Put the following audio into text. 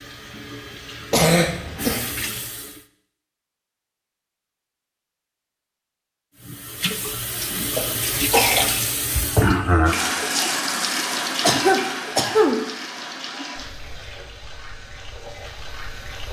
(no speech)